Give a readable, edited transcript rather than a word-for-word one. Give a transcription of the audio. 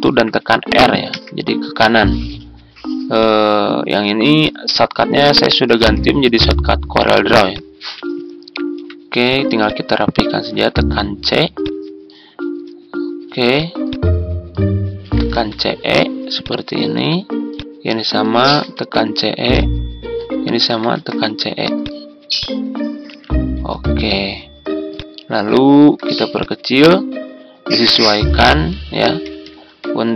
dan tekan R ya, jadi ke kanan. Yang ini shortcutnya saya sudah ganti menjadi shortcut Corel Draw ya. Oke, tinggal kita rapikan saja, tekan C. Oke, tekan CE seperti ini. Ini sama, tekan CE. Ini sama, tekan CE. Oke, lalu kita perkecil, disesuaikan ya